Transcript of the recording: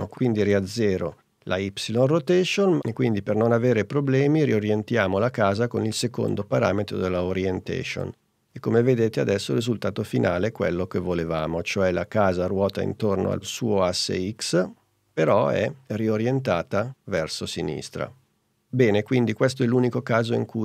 quindi riazzero la Y rotation e quindi per non avere problemi riorientiamo la casa con il secondo parametro della orientation. E come vedete adesso il risultato finale è quello che volevamo, cioè la casa ruota intorno al suo asse X, però è riorientata verso sinistra. Bene, quindi questo è l'unico caso in cui